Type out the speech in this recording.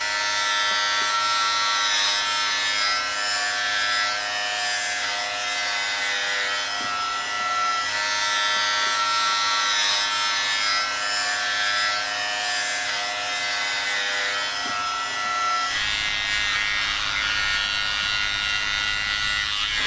(no speech)